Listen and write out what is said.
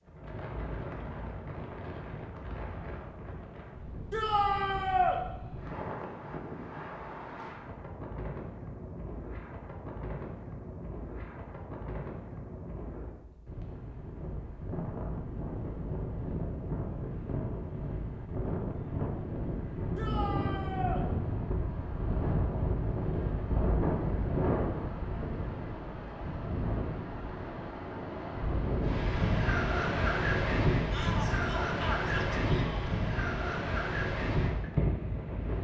(no speech)